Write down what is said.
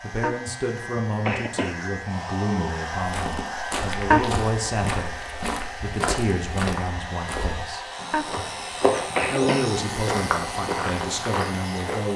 The Baron stood for a moment or two looking gloomily upon him, as the little boy sat there, with the tears running down his white face. No wonder was he puzzling about the fact that they had discovered an emerald gold